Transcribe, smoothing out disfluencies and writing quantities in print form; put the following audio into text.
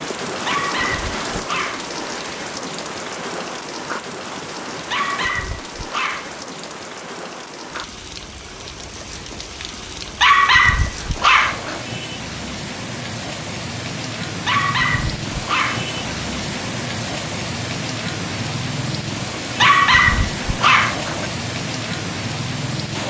(no speech)